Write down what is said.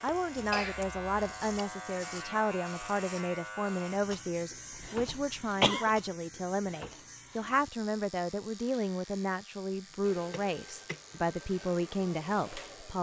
I won't deny that there's a lot of unnecessary brutality on the part of the native foremen and overseers, which we're trying gradually to eliminate. You'll have to remember, though, that we're dealing with a naturally brutal race by the people we came to help.